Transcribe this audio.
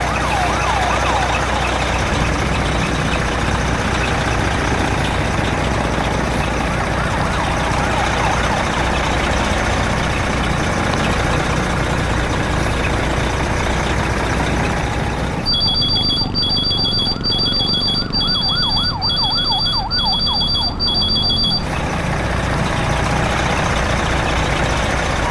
(no speech)